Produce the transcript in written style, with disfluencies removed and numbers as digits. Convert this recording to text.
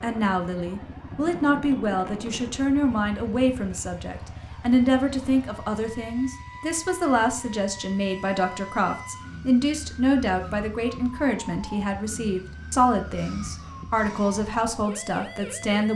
And now, Lily, will it not be well that you should turn your mind away from the subject, and endeavour to think of other things?" This was the last suggestion made by Dr. Crofts, induced no doubt by the great encouragement he had received. Solid things, articles of household stuff that stand the